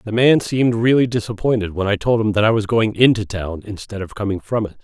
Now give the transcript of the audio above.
The man seemed really disappointed when I told him that I was going into town instead of coming from it.